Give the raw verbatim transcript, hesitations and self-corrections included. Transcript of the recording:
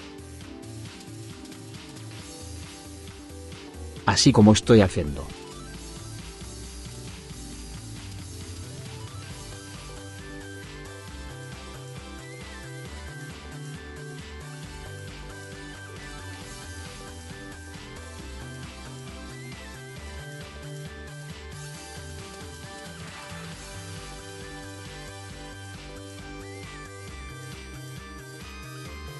Así como estoy haciendo.